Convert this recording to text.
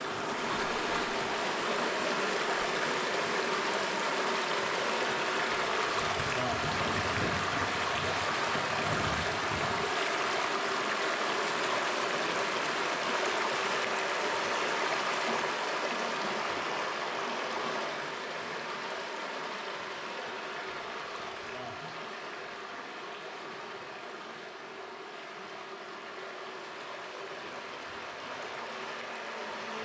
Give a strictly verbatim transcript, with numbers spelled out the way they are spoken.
(no speech)